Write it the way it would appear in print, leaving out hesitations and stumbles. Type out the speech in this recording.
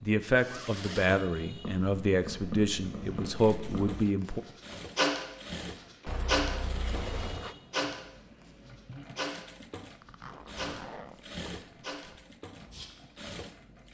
The effect of the battery and of the expedition it was hoped would be important.